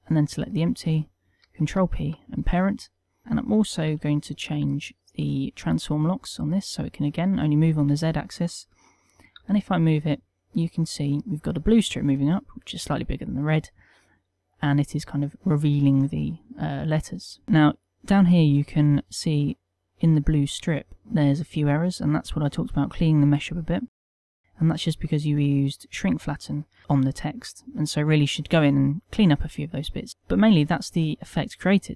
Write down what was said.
and then select the empty, Control P and parent. And I'm also going to change the transform locks on this so it can again only move on the Z axis. And if I move it, you can see we've got a blue strip moving up, which is slightly bigger than the red, and it is kind of revealing the letters. Now down here you can see in the blue strip there's a few errors, and that's what I talked about, cleaning the mesh up a bit. And that's just because you used shrink flatten on the text, and so really should go in and clean up a few of those bits. But mainly that's the effect created.